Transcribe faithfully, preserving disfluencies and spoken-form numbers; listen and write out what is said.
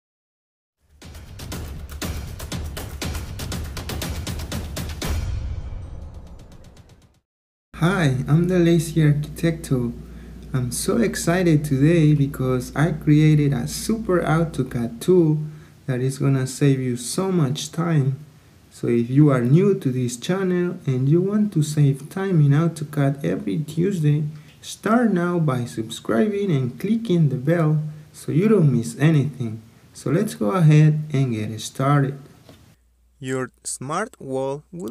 Hi, I'm the Lazy Arquitecto. I'm so excited today because I created a super AutoCAD tool that is gonna save you so much time. So if you are new to this channel and you want to save time in AutoCAD every Tuesday, start now by subscribing and clicking the bell so you don't miss anything. So let's go ahead and get started. Your smart wall will